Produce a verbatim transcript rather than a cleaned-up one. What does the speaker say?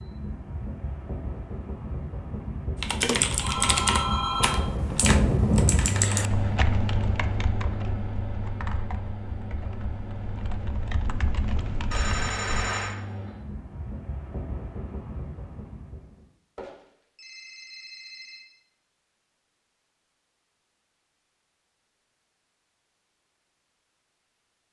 (no speech)